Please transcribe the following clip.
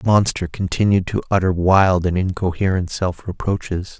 monster continued to utter wild and incoherent self-reproaches.